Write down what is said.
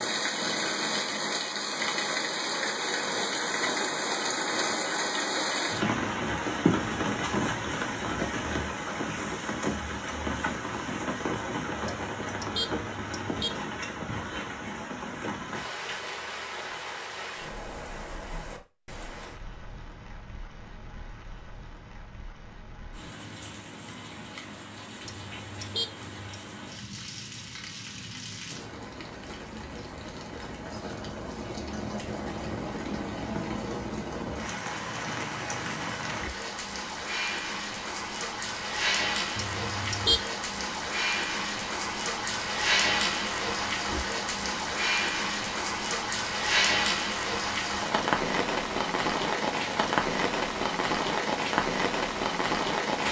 (no speech)